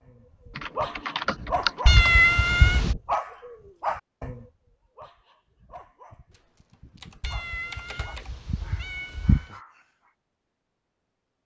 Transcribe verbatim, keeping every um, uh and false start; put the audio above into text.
(no speech)